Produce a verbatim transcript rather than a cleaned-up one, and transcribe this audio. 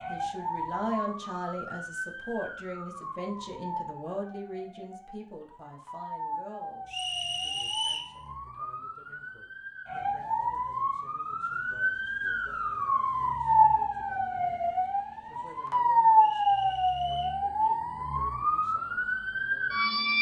They should rely on Charlie as a support during this adventure into the worldly regions peopled by fine girls.